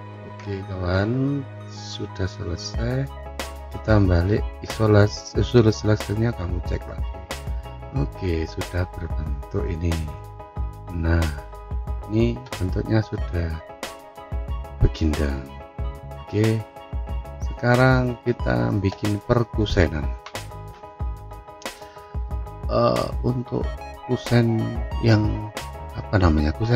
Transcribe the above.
Oke kawan, sudah selesai. Kita balik isolasinya kamu cek lagi. Oke, sudah berbentuk ini. Nah, ini bentuknya sudah begindang. Oke, sekarang kita bikin perkusenan. Untuk kusen yang kusen